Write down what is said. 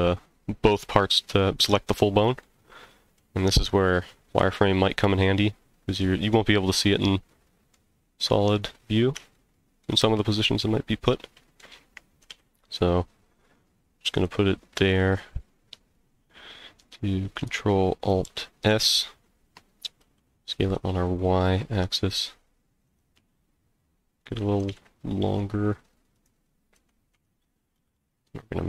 both parts to select the full bone. And this is where wireframe might come in handy, because you won't be able to see it in solid view in some of the positions it might be put. So just going to put it there. Do Control-Alt-S, scale it on our Y-axis, get a little longer. We're going to